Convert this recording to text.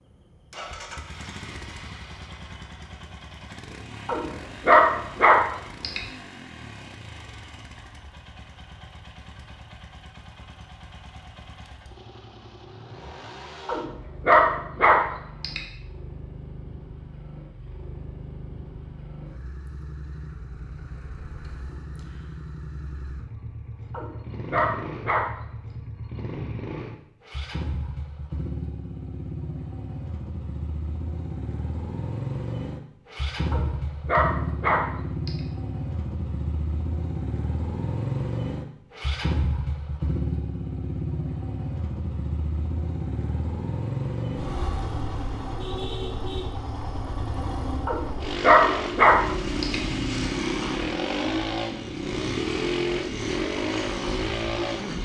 (no speech)